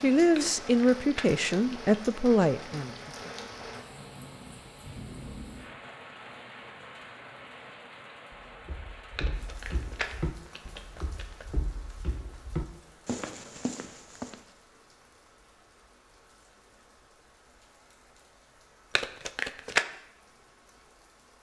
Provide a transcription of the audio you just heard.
He lives in reputation at the polite end.